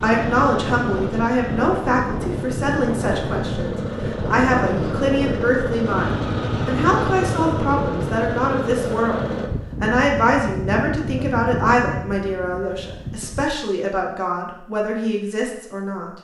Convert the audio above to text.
I acknowledge humbly that I have no faculty for settling such questions. I have a Euclidean earthly mind. And how can I solve problems that are not of this world? And I advise you never to think about it either, my dear Alyosha, especially about God, whether he exists or not.